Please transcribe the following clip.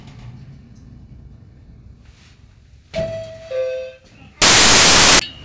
(no speech)